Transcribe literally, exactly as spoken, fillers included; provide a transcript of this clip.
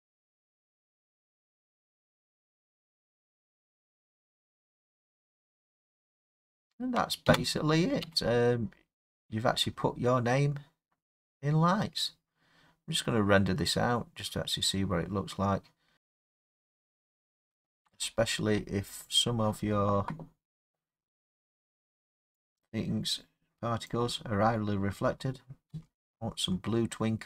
And that's basically it. Um, you've actually put your name in lights. I'm just going to render this out just to actually see what it looks like. Especially if some of your things, particles, are idly reflected. I want some blue twinkle.